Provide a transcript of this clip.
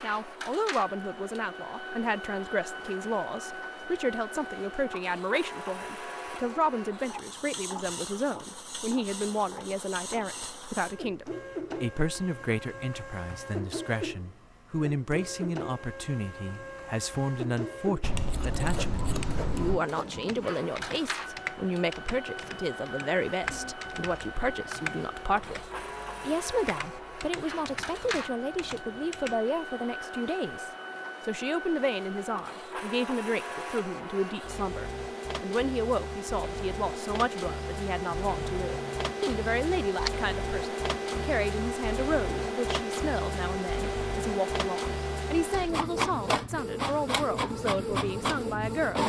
Now, although Robin Hood was an outlaw and had transgressed the king's laws, Richard held something approaching admiration for him, because Robin's adventures greatly resembled his own, when he had been wandering as a knight-errant, without a kingdom. A person of greater enterprise than discretion, who in embracing an opportunity has formed an unfortunate attachment. You are not changeable in your tastes. When you make a purchase, it is of the very best, and what you purchase you do not part with. Yes, madame, but it was not expected that your ladyship would leave for Belliere for the next few days. So she opened a vein in his arm, and gave him a drink that threw him into a deep slumber. And when he awoke, he saw that he had lost so much blood that he had not long to live. He seemed a very ladylike kind of person. He carried in his hand a rose, which he smelled now and then, as he walked along. And he sang a little song that sounded for all the world as though it were being sung by a girl